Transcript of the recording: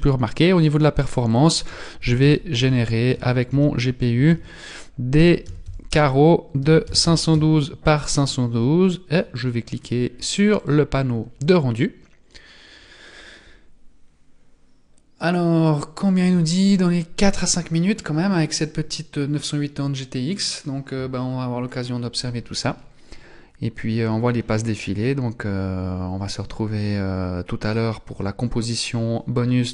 pu remarquer, au niveau de la performance, je vais générer avec mon GPU des carreaux de 512 par 512 et je vais cliquer sur le panneau de rendu. Alors, combien il nous dit? Dans les 4 à 5 minutes quand même, avec cette petite 980 GTX. Donc, on va avoir l'occasion d'observer tout ça. Et puis, on voit les passes défiler. Donc, on va se retrouver tout à l'heure pour la composition bonus